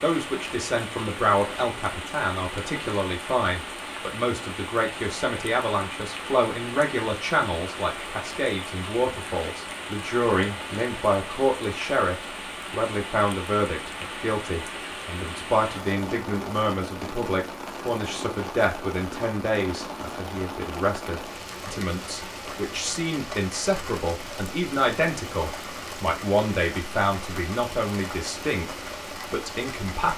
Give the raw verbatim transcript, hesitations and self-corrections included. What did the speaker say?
Those which descend from the brow of El Capitan are particularly fine, but most of the Great Yosemite avalanches flow in regular channels like cascades and waterfalls. The jury, named by a courtly sheriff, gladly found a verdict of guilty, and in spite of the indignant murmurs of the public, Cornish suffered death within ten days after he had been arrested. Sentiments, which seemed inseparable and even identical, might one day be found to be not only distinct, but incompatible.